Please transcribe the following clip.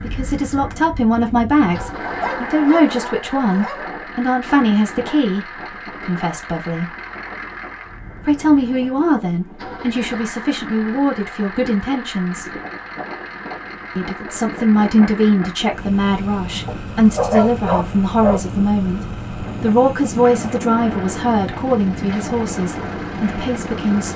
because it is locked up in one of my bags. I don't know just which one, and Aunt Fanny has the key," confessed Beverly. "Pray tell me who you are, then, and you shall be sufficiently rewarded for your good intentions." Maybe that something might intervene to check the mad rush and to deliver her from the horrors of the moment. The raucous voice of the driver was heard calling through his horses, and the pace became